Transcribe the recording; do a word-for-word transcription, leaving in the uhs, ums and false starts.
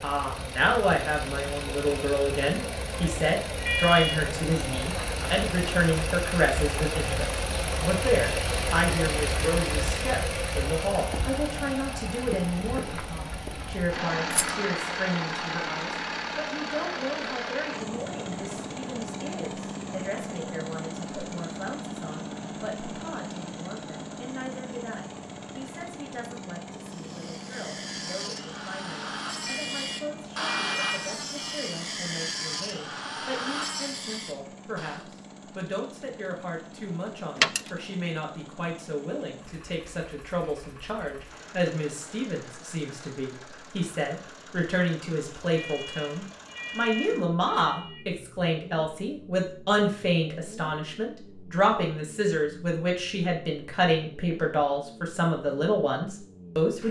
Ah, now I have my own little girl again, he said, drawing her to his knee, and returning her caresses with interest. But there, I hear Miss Rose's step in the hall. I will try not to do it anymore, Papa, she replied, tears springing to her eyes. But you don't know how very annoying this Stevens is. The dressmaker wanted to put more flounces on, but Papa didn't want them, and neither did I. He says he doesn't like to see little girls loaded with finery, and that my clothes should be of the best material and nicely made, but neat and simple, perhaps. But don't set your heart too much on it, for she may not be quite so willing to take such a troublesome charge as Miss Stevens seems to be, he said, returning to his playful tone. My new mamma! Exclaimed Elsie, with unfeigned astonishment, dropping the scissors with which she had been cutting paper dolls for some of the little ones. Those were